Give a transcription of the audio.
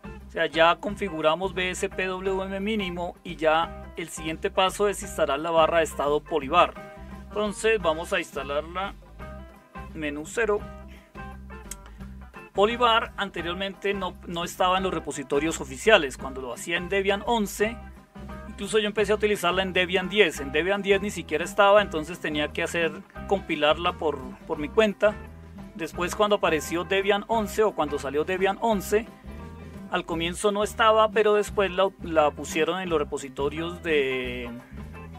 O sea, ya configuramos BSPWM mínimo y ya el siguiente paso es instalar la barra de estado Polybar. Entonces vamos a instalarla. Menú 0. Polybar anteriormente no estaba en los repositorios oficiales. Cuando lo hacía en Debian 11, incluso yo empecé a utilizarla en Debian 10. En Debian 10 ni siquiera estaba, entonces tenía que compilarla por mi cuenta. Después, cuando apareció Debian 11 o cuando salió Debian 11, al comienzo no estaba, pero después la pusieron en los repositorios de